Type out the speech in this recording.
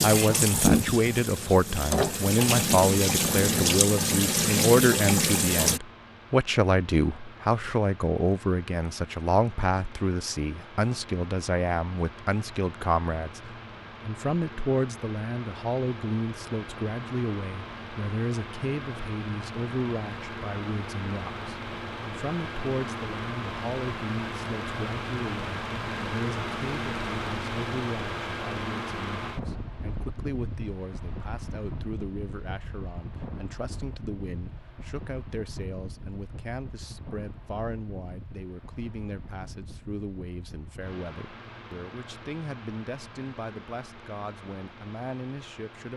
I was infatuated aforetime, when in my folly I declared the will of youth in order and to the end. What shall I do? How shall I go over again such a long path through the sea, unskilled as I am, with unskilled comrades? And from it towards the land a hollow gleam slopes gradually away, where there is a cave of Hades overarched by woods and rocks. And from it towards the land a hollow gleam slopes gradually away, where there is a cave of Hades overarched by woods and rocks. And quickly with the oars they passed out through the river Acheron, and trusting to the wind, shook out their sails, and with canvas spread far and wide, they were cleaving their passage through the waves in fair weather, which thing had been destined by the blessed gods when a man in his ship should